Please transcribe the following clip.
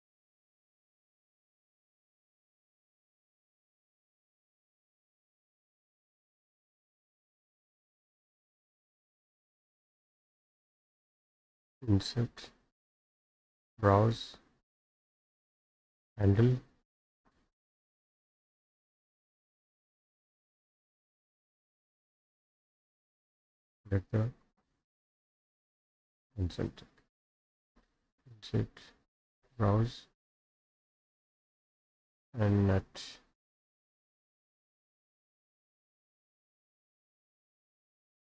Insert, browse, handle, vector, insert, browse, and net.